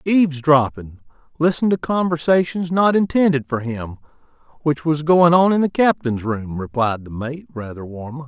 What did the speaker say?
eavesdropping, listening to conversations not intended for him, which was going on in the captain's room," replied the mate rather warmly.